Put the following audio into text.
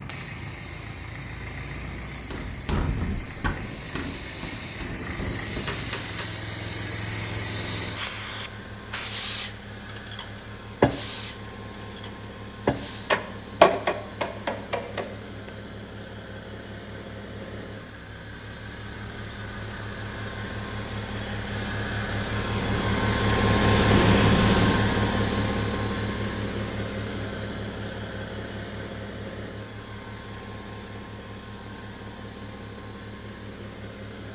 (no speech)